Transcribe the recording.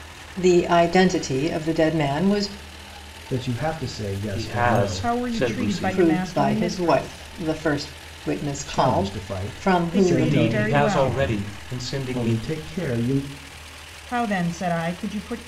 The identity of the dead man was... That you have to say yes or no. How were you treated by proved by his wife, the first witness called, from whom he has already, and sending me. Take care, you... How then, said I, could you put